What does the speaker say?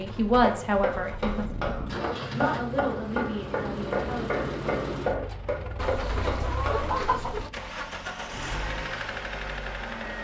He was, however, not a little alleviated on the encounter.